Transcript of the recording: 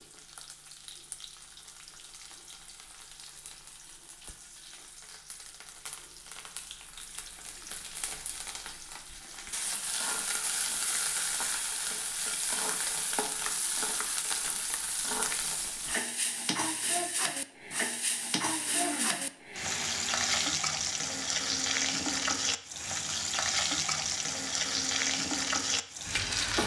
(no speech)